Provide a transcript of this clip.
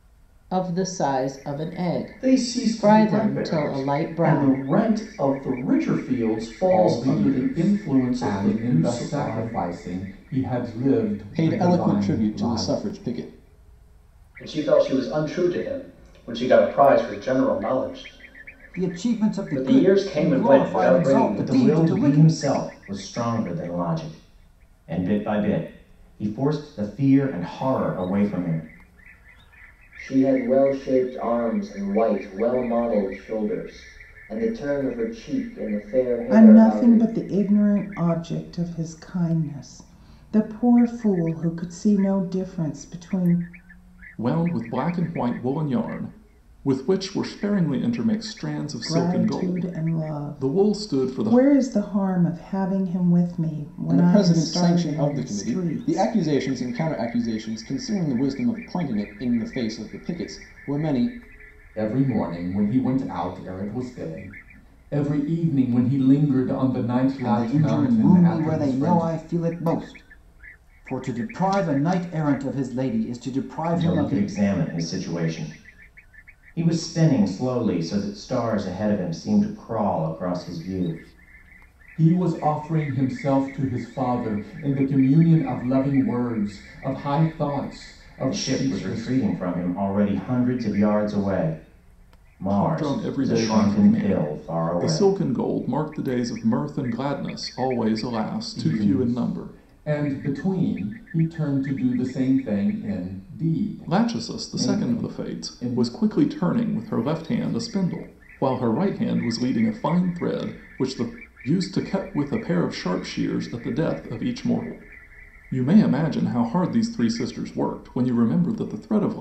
of the size of an egg. They cease to fry them till a light brown. And the rent of the richer fields falls under the influence of the new sacrificing he had lived. Paid eloquent tribute to the suffrage picket. And she felt she was untrue to him when she got a prize for general knowledge. The achievements of the years came and went without bringing the will to be himself was stronger than logic. And bit by bit, he forced the fear and horror away from him. She had well-shaped arms and white, well-modeled shoulders, and the turn of her cheek and the fair hair. I'm nothing but the ignorant object of his kindness, the poor fool who could see no difference between... Wound with black and white woolen yarn, with which were sparingly intermixed strands of silk and gold. And love. The wool stood for the... Where is the harm of having him with me when I am President's sanction of the committee, the accusations and counter-accusations concerning the wisdom of planting it in the face of the pickets were many. Every morning when he went out ere it was day, every evening when he lingered on the night-light mountain after me where they know I feel it most. For to deprive a knight-errant of his lady is to deprive him of... He could examine his situation. He was spinning slowly so that stars ahead of him seemed to crawl across his view. He was offering himself to his father in the communion of loving words, of high thoughts, of... The ship was retreating from him already hundreds of yards away. Mars, the shrunken hill far away. The silk and gold marked the days of mirth and gladness, always, alas, too few in number. And between, he turned to do the same thing in deed. Lachesis, the second of the Fates, was quickly turning with her left hand a spindle, while her right hand was leading a fine thread which used to cut with a pair of sharp shears at the death of each mortal. You may imagine how hard these three sisters worked when you remember that the thread of